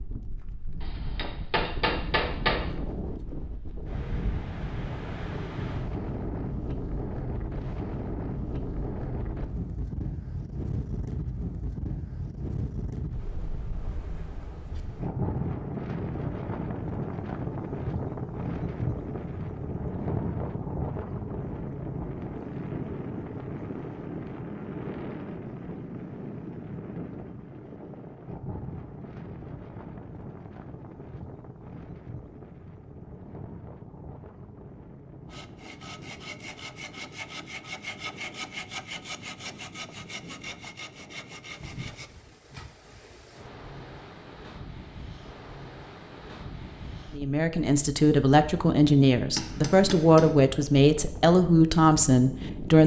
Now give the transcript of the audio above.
The American Institute of Electrical Engineers, the first award of which was made to Elihu Thomson during